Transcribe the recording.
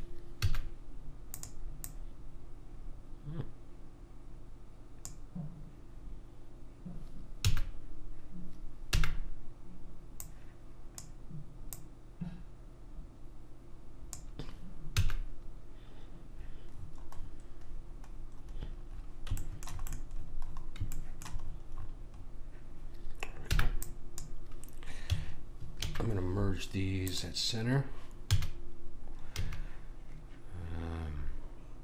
I'm going to merge these at center.